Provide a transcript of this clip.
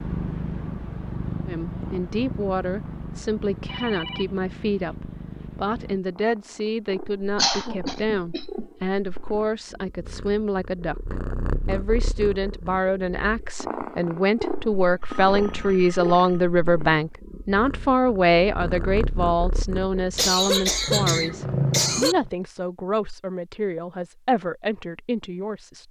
In deep water, simply cannot keep my feet up, but in the Dead Sea they could not be kept down, and of course I could swim like a duck. Every student borrowed an axe and went to work felling trees along the river bank. Not far away are the great vaults known as Solomon's Quarries. Nothing so gross or material has ever entered into your system.